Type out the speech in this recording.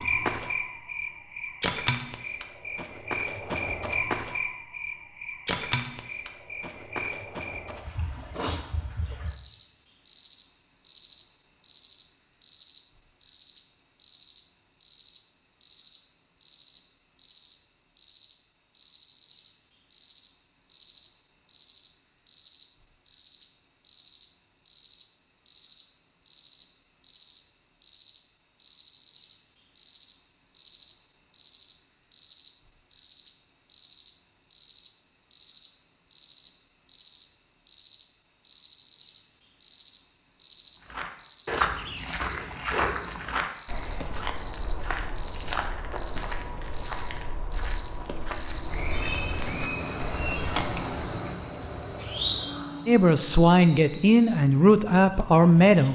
Neighbor swine get in and root up our meadow.